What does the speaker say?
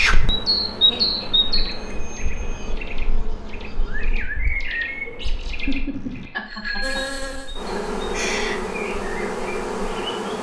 (no speech)